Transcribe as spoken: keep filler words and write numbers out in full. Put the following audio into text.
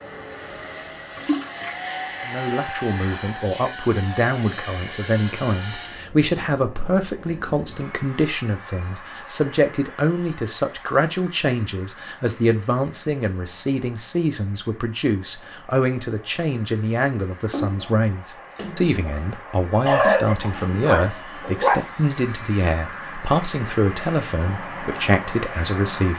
No lateral movement or upward and downward currents of any kind. We should have a perfectly constant condition of things, subjected only to such gradual changes as the advancing and receding seasons would produce owing to the change in the angle of the sun's rays. At the receiving end, a wire starting from the earth extended into the air, passing through a telephone which acted as a receiver.